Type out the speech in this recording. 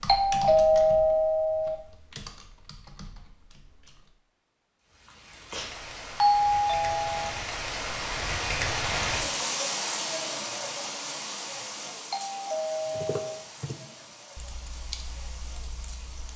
(no speech)